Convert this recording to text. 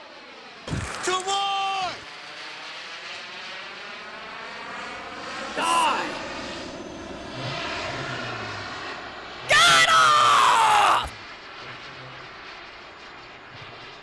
2 more! Die!